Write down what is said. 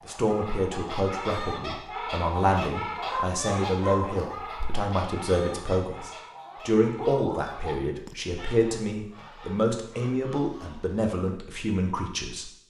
The storm appeared to approach rapidly, and on landing, I ascended a low hill that I might observe its progress. During all that period, she appeared to me the most amiable and benevolent of human creatures.